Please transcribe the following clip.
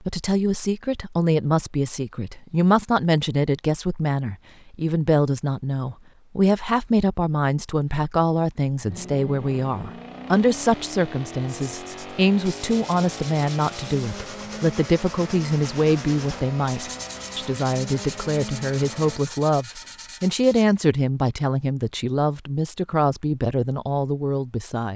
But to tell you a secret, only it must be a secret. You must not mention it at Guestwick Manor. Even Belle does not know. We have half made up our minds to unpack all our things and stay where we are. Under such circumstances, Ames was too honest a man not to do it. Let the difficulties in his way be what they might. She desired to declare to her his hopeless love, and she had answered him by telling him that she loved Mr. Crosbie better than all the world beside.